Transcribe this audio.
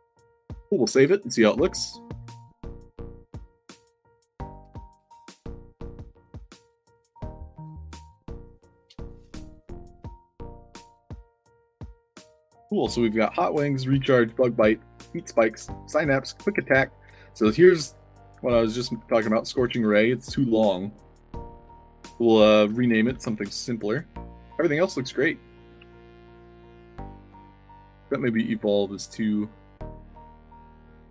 Cool, we'll save it and see how it looks. Cool, so we've got Hot Wings, Recharge, Bug Bite, Heat Spikes, Synapse, Quick Attack. So here's what I was just talking about, Scorching Ray. It's too long. We'll rename it something simpler. Everything else looks great. That maybe Evolve is too